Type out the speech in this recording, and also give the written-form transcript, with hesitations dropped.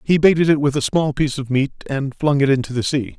He baited it with a small piece of meat and flung it into the sea.